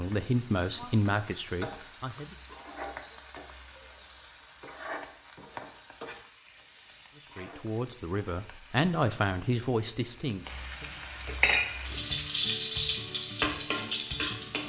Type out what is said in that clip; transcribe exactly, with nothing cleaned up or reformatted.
the hindmost in Market Street, I had the street towards the river, and I found his voice distinct.